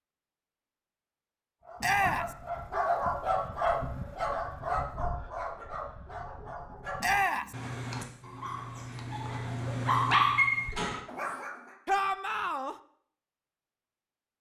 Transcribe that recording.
Ass! Ass! Come on!